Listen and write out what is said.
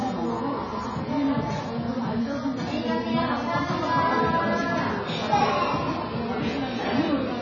(no speech)